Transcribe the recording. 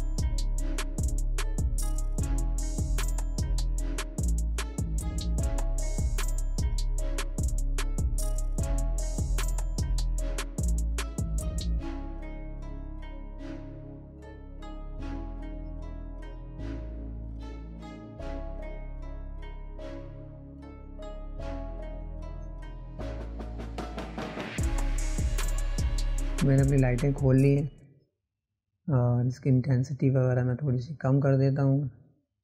मैंने अपनी लाइटें खोल ली हैं और इसकी इंटेंसिटी वगैरह मैं थोड़ी सी कम कर देता हूँ